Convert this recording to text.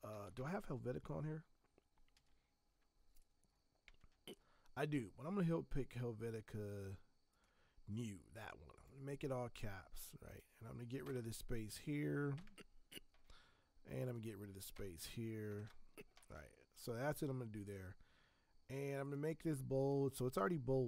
Do I have Helvetica on here? I do, but I'm going to pick Helvetica New, that one. I'm going to make it all caps, right? And I'm going to get rid of this space here. And I'm going to get rid of the space here. Right, so that's what I'm going to do there. And I'm going to make this bold. So it's already bold.